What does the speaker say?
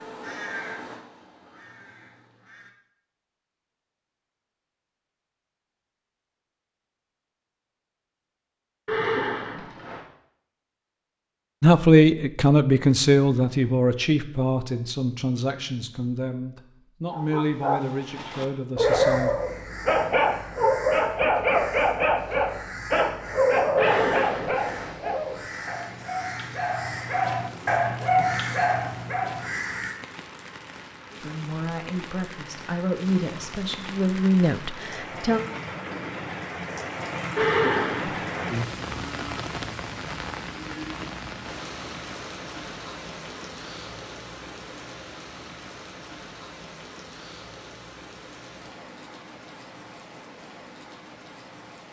Happily, it cannot be concealed that he bore a chief part in some transactions condemned, not merely by the rigid code of the society. Before I ate breakfast, I wrote Rita a special delivery note.